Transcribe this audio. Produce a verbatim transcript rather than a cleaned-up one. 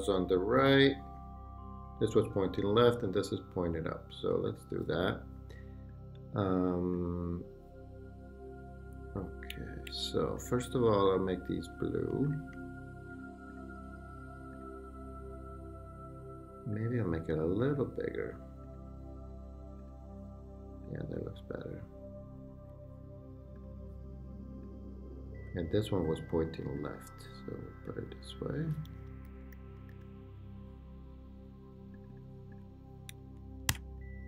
on the right. This was pointing left and this is pointing up. So let's do that. Um, okay, so first of all, I'll make these blue. Maybe I'll make it a little bigger. Yeah, that looks better. And this one was pointing left, so we'll put it this way.